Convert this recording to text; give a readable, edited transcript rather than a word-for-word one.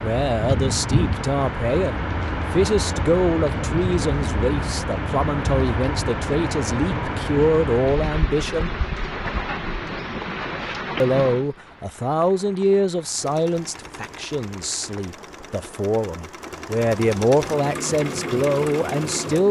Where the steep Tarpeian, fittest goal of treason's race, the promontory whence the traitor's leap cured all ambition. Below, 1,000 years of silenced factions sleep, the forum, where the immortal accents glow and still